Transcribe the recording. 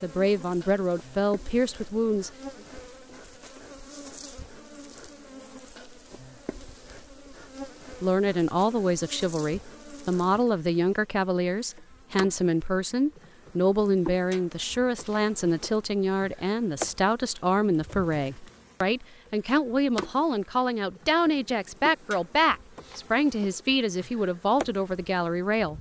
The brave von Brederode fell, pierced with wounds. Learned in all the ways of chivalry, the model of the younger cavaliers, handsome in person, noble in bearing, the surest lance in the tilting yard, and the stoutest arm in the foray. Right, and Count William of Holland, calling out, "Down, Ajax! Back, girl, back!" sprang to his feet as if he would have vaulted over the gallery rail.